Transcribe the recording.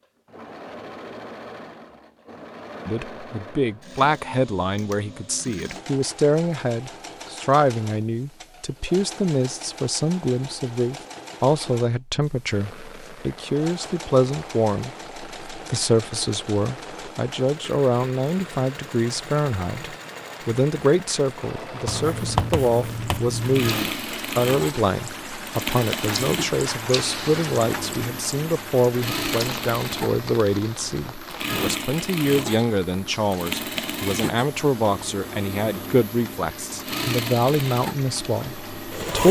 A big black headline where he could see it. He was staring ahead, striving, I knew, to pierce the mists for some glimpse of roof. Also they had temperature, a curiously pleasant warmth. The surfaces were, I judged, around 95 degrees Fahrenheit. Within the great circle, the surface of the wall was smooth, utterly blank. Upon it was no trace of those splitting lights we had seen before we had plunged down toward the radiant sea. He was 20 years younger than Chalmers. He was an amateur boxer and he had good reflexes. The valley mountainous wall